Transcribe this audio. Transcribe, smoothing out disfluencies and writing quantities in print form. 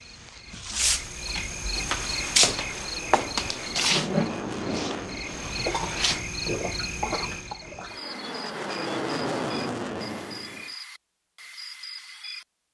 (no speech)